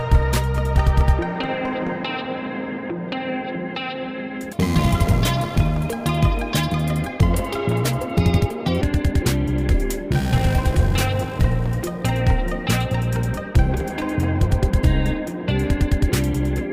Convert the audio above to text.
(no speech)